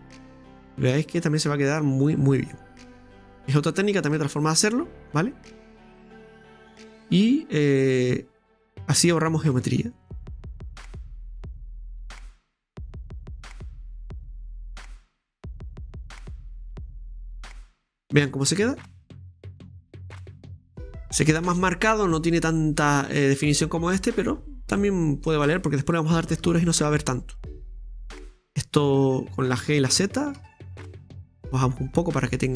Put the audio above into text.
Veáis que también se va a quedar muy bien. Es otra técnica, también otra forma de hacerlo, ¿vale? Y así ahorramos geometría. Vean cómo se queda. Se queda más marcado, no tiene tanta definición como este, pero también puede valer porque después le vamos a dar texturas y no se va a ver tanto. Esto con la G y la Z bajamos un poco para que tenga